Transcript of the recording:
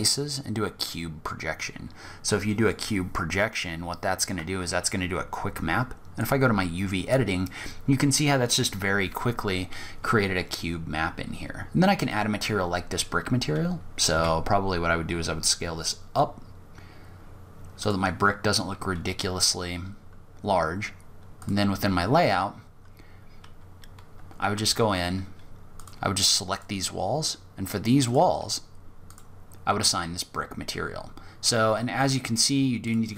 and do a cube projection. So if you do a cube projection, what that's going to do is that's going to do a quick map. And if I go to my UV editing, you can see how that's just very quickly created a cube map in here. And then I can add a material like this brick material. So probably what I would do is I would scale this up so that my brick doesn't look ridiculously large. And then within my layout, I would just go in, I would just select these walls, and for these walls, I would assign this brick material. So, and as you can see, you do need to